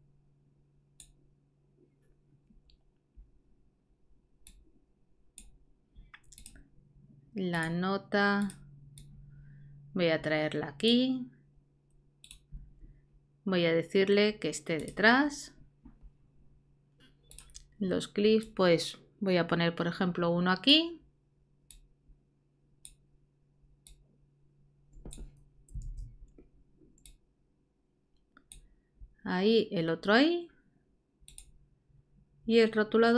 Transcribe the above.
La nota voy a traerla aquí. Voy a decirle que esté detrás. Los clips, pues voy a poner por ejemplo uno aquí. Ahí, el otro ahí. Y el rotulador